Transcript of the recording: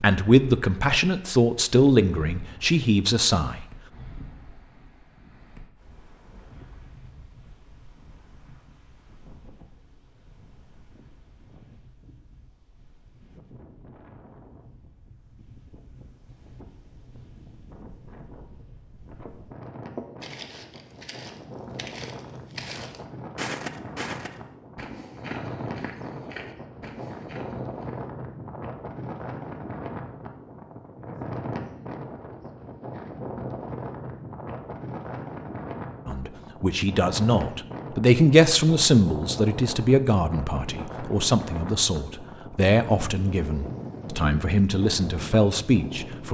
and with the compassionate thought still lingering, she heaves a sigh. Which he does not, but they can guess from the symbols that it is to be a garden party, or something of the sort, there often given. Time for him to listen to fell speech from